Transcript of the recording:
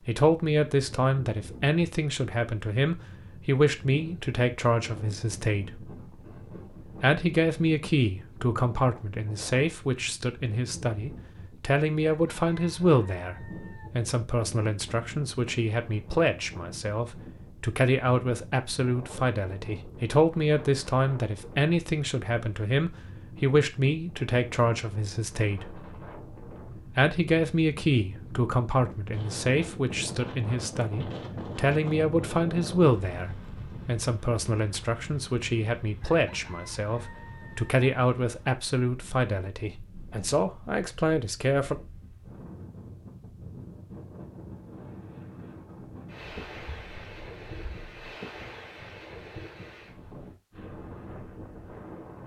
He told me at this time that if anything should happen to him, he wished me to take charge of his estate. And he gave me a key to a compartment in his safe which stood in his study, telling me I would find his will there, and some personal instructions which he had me pledge myself to carry out with absolute fidelity. He told me at this time that if anything should happen to him, he wished me to take charge of his estate. And he gave me a key to a compartment in his safe which stood in his study, telling me I would find his will there, and some personal instructions which he had me pledge myself to carry out with absolute fidelity. And so I explained his careful...